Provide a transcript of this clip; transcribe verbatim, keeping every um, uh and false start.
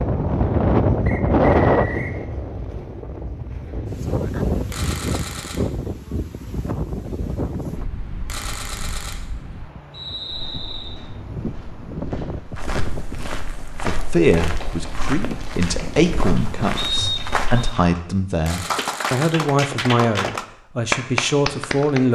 Fear was creep into acorn cups and hide them there. If I had a wife of my own, I should be sure to fall in love.